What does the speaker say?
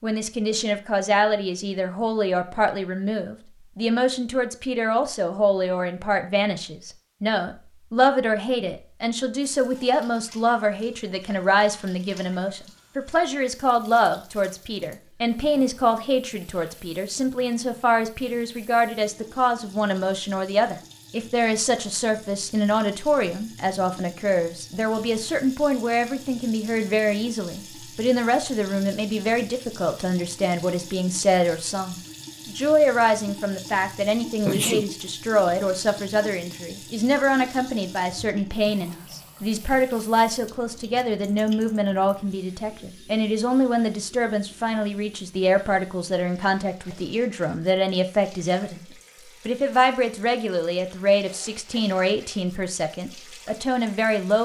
When this condition of causality is either wholly or partly removed, the emotion towards Peter also wholly or in part vanishes. Note, love it or hate it, and shall do so with the utmost love or hatred that can arise from the given emotion. For pleasure is called love towards Peter, and pain is called hatred towards Peter, simply insofar as Peter is regarded as the cause of one emotion or the other. If there is such a surface in an auditorium, as often occurs, there will be a certain point where everything can be heard very easily, but in the rest of the room it may be very difficult to understand what is being said or sung. Joy arising from the fact that anything we hate is destroyed or suffers other injury is never unaccompanied by a certain pain in us. These particles lie so close together that no movement at all can be detected, and it is only when the disturbance finally reaches the air particles that are in contact with the eardrum that any effect is evident. But if it vibrates regularly at the rate of 16 or 18 per second, a tone of very low